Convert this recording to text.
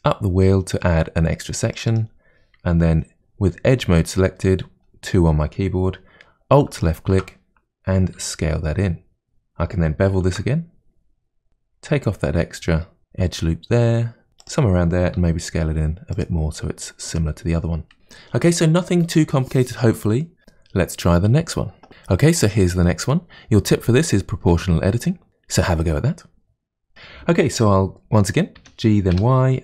up the wheel to add an extra section, and then with edge mode selected, 2 on my keyboard, Alt left click and scale that in. I can then bevel this again, take off that extra edge loop there, somewhere around there, and maybe scale it in a bit more so it's similar to the other one. Okay, so nothing too complicated, hopefully. Let's try the next one. Okay, so here's the next one. Your tip for this is proportional editing, so have a go at that. Okay, so I'll once again G then Y,